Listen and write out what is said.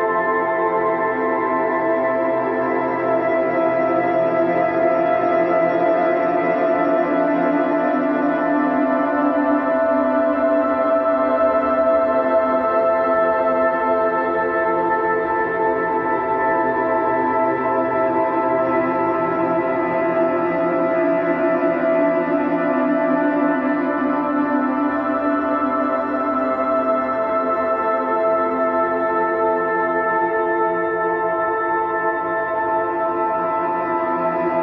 (no speech)